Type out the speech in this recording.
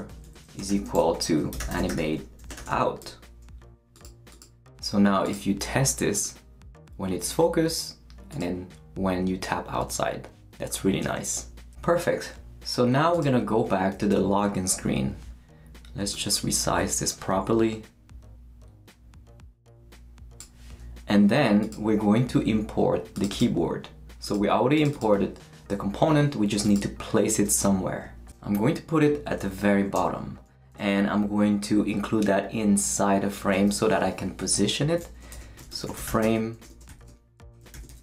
is equal to animate out. So now if you test this when it's focused and then when you tap outside, that's really nice. Perfect. So now we're gonna go back to the login screen. Let's just resize this properly. And then we're going to import the keyboard. So we already imported the component, we just need to place it somewhere. I'm going to put it at the very bottom, and I'm going to include that inside a frame so that I can position it. So frame,